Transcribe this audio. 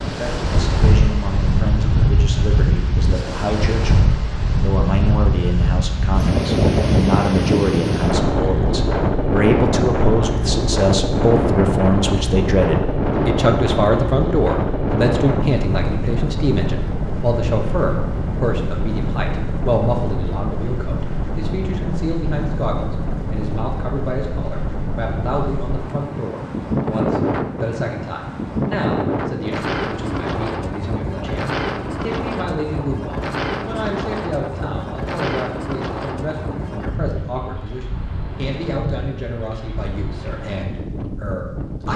That situation among the Friends of Religious Liberty was that the High Church were a minority in the House of Commons, and not a majority in the House of Lords, were able to oppose with success both the reforms which they dreaded. It chugged as far as the front door, and then stood panting like an impatient steam engine, while the chauffeur, a person of medium height, well muffled in his automobile coat, his features concealed behind his goggles, and his mouth covered by his collar, rapped loudly on the front door, once, then a second time. "Now," said the intruder, which was my feet, releasing him from the chair, "give me my Lady Lupo. When I am safely out of town, I'll telegraph the police to rescue you from your present awkward position. Can't be outdone in generosity by you, sir, and,